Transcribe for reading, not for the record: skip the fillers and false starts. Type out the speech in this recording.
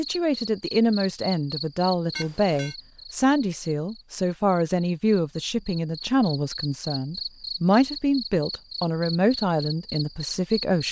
Situated at the innermost end of a dull little bay, Sandyseal, so far as any view of the shipping in the Channel was concerned, might have been built on a remote island in the Pacific Ocean.